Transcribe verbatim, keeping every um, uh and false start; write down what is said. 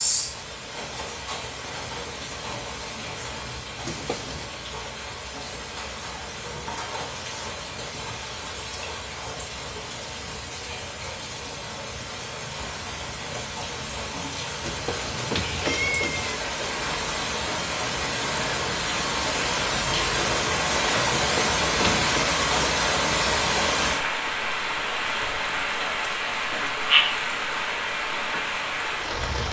(no speech)